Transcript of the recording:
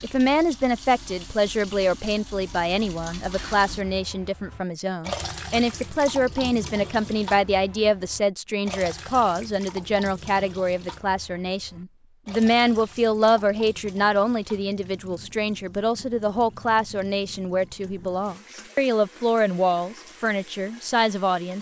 If a man has been affected, pleasurably or painfully, by anyone, of a class or nation different from his own, and if the pleasure or pain has been accompanied by the idea of the said stranger as cause, under the general category of the class or nation, the man will feel love or hatred not only to the individual stranger, but also to the whole class or nation whereto he belongs. Material of floor and walls, furniture, size of audience,